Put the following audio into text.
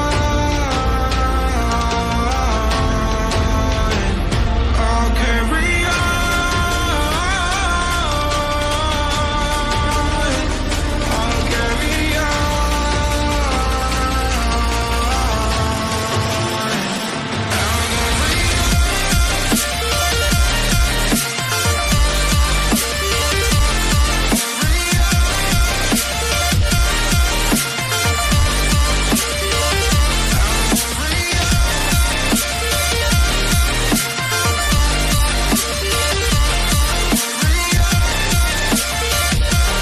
(no speech)